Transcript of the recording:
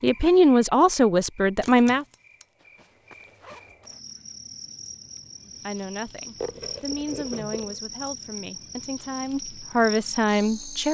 The opinion was also whispered that my math... I know nothing. The means of knowing was withheld from me. Planting time, harvest time,